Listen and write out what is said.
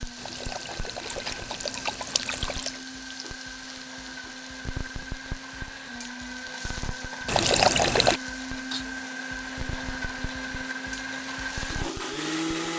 (no speech)